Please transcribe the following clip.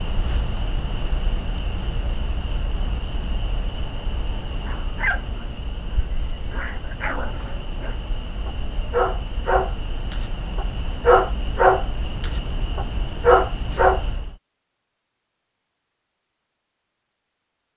(no speech)